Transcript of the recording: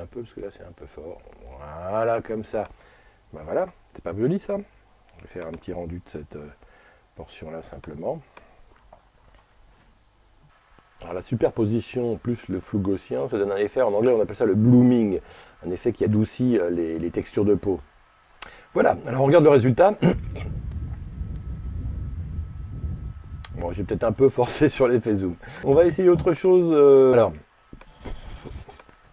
Un peu, parce que là c'est un peu fort. Voilà, comme ça. Ben voilà, c'est pas joli ça. Je vais faire un petit rendu de cette portion là simplement. Alors la superposition plus le flou gaussien, ça donne un effet, en anglais on appelle ça le blooming, un effet qui adoucit les textures de peau. Voilà, alors on regarde le résultat. Bon, j'ai peut-être un peu forcé sur l'effet zoom. On va essayer autre chose. Alors,